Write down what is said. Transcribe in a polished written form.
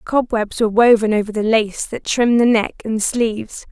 Cobwebs were woven over the lace that trimmed the neck and sleeves,